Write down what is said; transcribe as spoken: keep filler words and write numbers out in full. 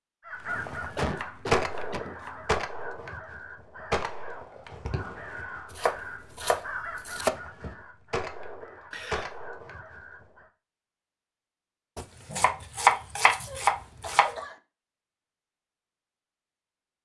(no speech)